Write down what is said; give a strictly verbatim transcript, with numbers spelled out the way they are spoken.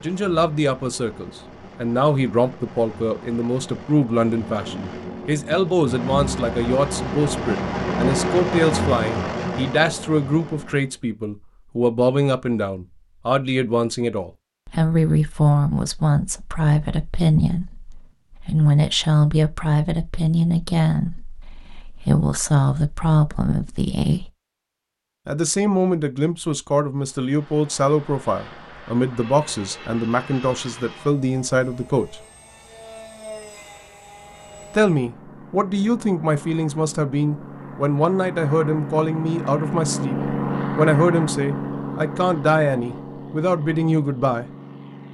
Ginger loved the upper circles, and now he romped the polka in the most approved London fashion. His elbows advanced like a yacht's bowsprit, and his coattails flying, he dashed through a group of tradespeople who were bobbing up and down, hardly advancing at all. Every reform was once a private opinion, and when it shall be a private opinion again, it will solve the problem of the age. At the same moment, a glimpse was caught of Mister Leopold's sallow profile amid the boxes and the mackintoshes that filled the inside of the coach. Tell me, what do you think my feelings must have been when one night I heard him calling me out of my sleep, when I heard him say, "I can't die, Annie, without bidding you goodbye"?